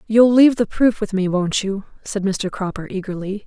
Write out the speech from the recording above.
"You'll leave the proof with me, won't you?" said Mr. Cropper eagerly.